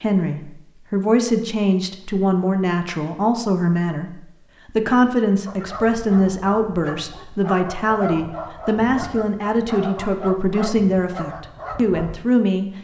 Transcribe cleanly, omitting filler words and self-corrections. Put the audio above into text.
Henry." Her voice had changed to one more natural, also her manner. The confidence expressed in this outburst, the vitality, the masculine attitude he took were producing their effect. "And through me